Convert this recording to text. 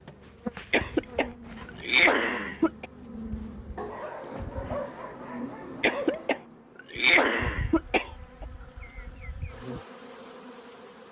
(no speech)